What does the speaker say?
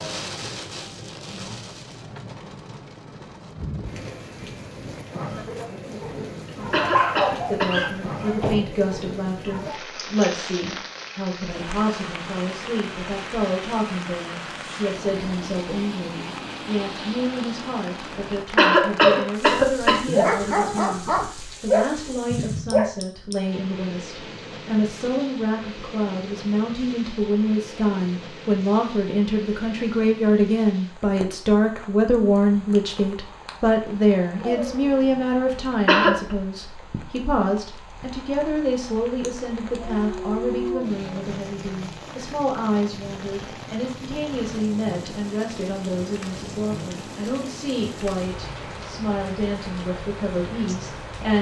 With a faint gust of laughter. Let's see. How could I possibly fall asleep with that fellow talking to me? He had said to himself angrily, yet knew in his heart that their talk had taken every other idea out of his mind. The last light of sunset lay in the west, and a sullen rack of cloud was mounting into the windless sky when Lawford entered the country graveyard again by its dark, weather-worn lich gate. But there, it's merely a matter of time, I suppose. He paused, and together they slowly ascended the path already glimmering with a heavy dew. The small eyes wandered, and instantaneously met and rested on those of Mrs. Lawford. I don't see quite, smiled Danton with recovered ease.